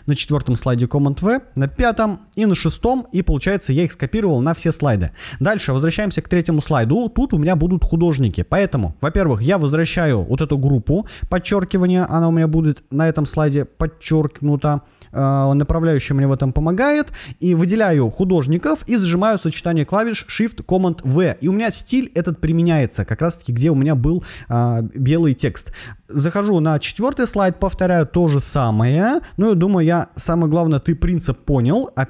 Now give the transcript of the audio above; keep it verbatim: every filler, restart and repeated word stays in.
на четвертом слайде Command-V, на пятом и на шестом, и получается я их скопировал на все слайды. Дальше возвращаемся к третьему слайду. Тут у меня будут художники, поэтому, во-первых, я возвращаю вот эту группу подчеркивания, она у меня будет на этом слайде подчеркнута, э, направляющая мне в этом помогает, и выделяю художников и зажимаю сочетание клавиш Shift-Command-V, и у меня стиль этот применяется, как раз таки, где у меня был э, белый текст. Захожу на четвертый слайд, повторяю то же самое, ну и думаю, я, самое главное, ты принцип понял,